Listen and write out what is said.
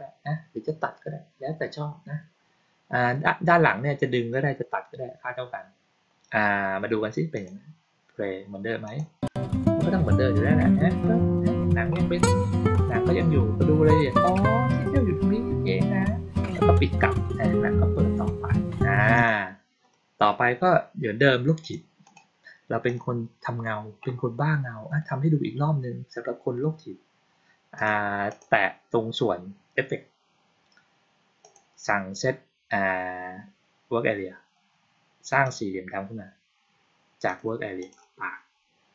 นะหรือจะตัดก็ได้แล้วแต่ชอบนะด้านหลังเนี่ยจะดึงก็ได้จะตัดก็ได้ค่าเท่ากันมาดูกันซิเป็นอย่างไรเพลย์เหมือนเดิมไหมมันก็ต้องเหมือนเดิมอยู่แล้วนะหนังยังเป็นหนังก็ยังอยู่ก็ดูเลยที่เที่ยวอยู่ตรงนี้เองนะแล้วก็ปิดกลับหนังก็เปิดต่อไปต่อไปก็เหมือนเดิมลูกจิตเราเป็นคนทำเงาเป็นคนบ้าเงาทำให้ดูอีกรอบนึงสำหรับคนโรคจิตแตะตรงส่วนเอฟเฟกต์สั่งเซตwork area สร้างสี่เหลี่ยมดำขึ้นมาจาก work area ปาก